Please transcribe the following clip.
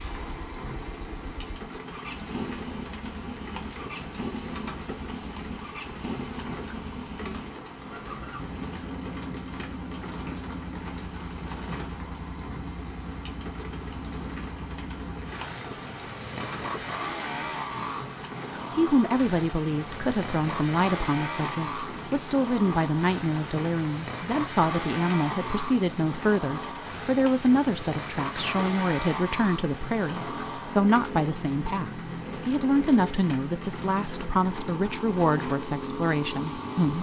He whom everybody believed could have thrown some light upon the subject, was still ridden by the nightmare of delirium. Zeb saw that the animal had proceeded no further, for there was another set of tracks showing where it had returned to the prairie, though not by the same path. He had learnt enough to know that this last promised a rich reward for its exploration.